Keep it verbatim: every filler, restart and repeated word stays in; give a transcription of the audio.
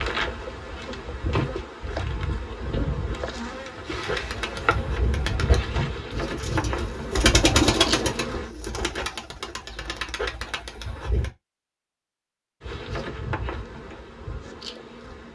(no speech)